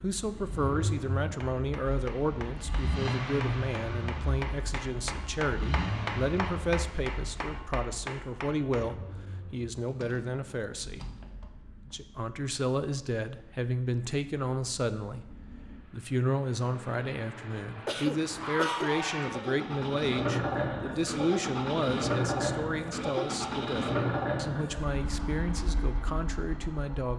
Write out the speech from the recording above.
Whoso prefers either matrimony or other ordinance before the good of man and the plain exigence of charity, let him profess Papist or Protestant or what he will, he is no better than a Pharisee. Aunt Drusilla is dead, having been taken almost suddenly. The funeral is on Friday afternoon. Through this fair creation of the great Middle Age, the dissolution was, as historians tell us, the death knell, in which my experiences go contrary to my dogma.